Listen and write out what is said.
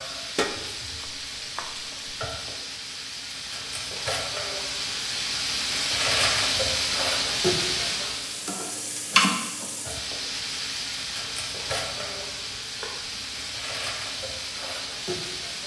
(no speech)